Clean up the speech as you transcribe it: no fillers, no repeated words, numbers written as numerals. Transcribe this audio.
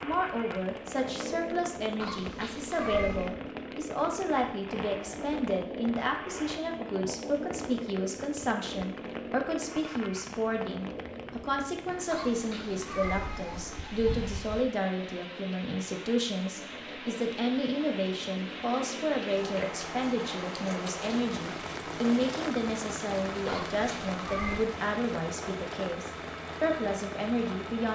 Moreover, such surplus energy as is available is also likely to be expended in the acquisition of goods for conspicuous consumption or conspicuous hoarding, a consequence of this increased reluctance, due to the solidarity of human institutions, is that any innovation calls for a greater expenditure of nervous energy in making the necessary readjustment than would otherwise be the case. Surplus of energy beyond